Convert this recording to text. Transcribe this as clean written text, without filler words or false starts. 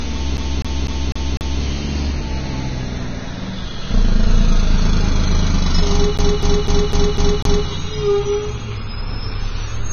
(no speech)